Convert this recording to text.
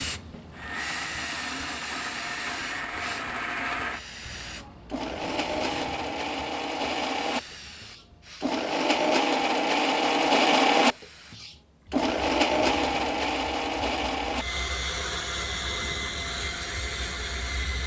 (no speech)